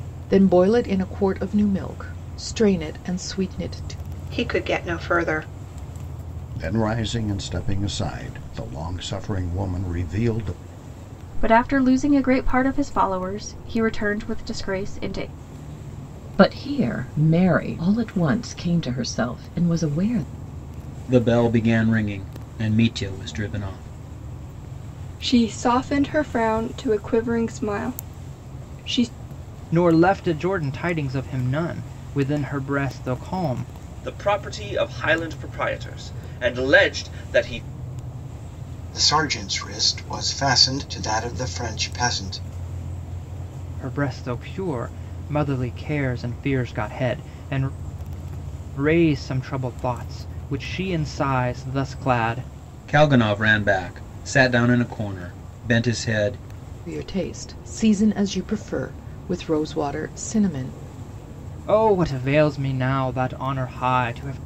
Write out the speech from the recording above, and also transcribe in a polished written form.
Then boil it in a quart of new milk, strain it, and sweeten it. He could get no further. Then rising and stepping aside, the long-suffering woman revealed. But after losing a great part of his followers, he returned with disgrace into. But here Mary all at once came to herself and was aware. The bell began ringing, and Mitya was driven off. She softened her frown to a quivering smile. Nor left at Jordan tidings of him none, within her breast though calm. The property of Highland proprietors, and alleged that he... The sergeant's wrist was fastened to that of the French peasant. Her breast though pure, motherly cares and fears got head, and raised some troubled thoughts, which she in sighs thus clad. Kalganov ran back, sat down in a corner, bent his head. For your taste, season as you prefer, with rosewater, cinnamon. Oh, what avails me now that honor high to have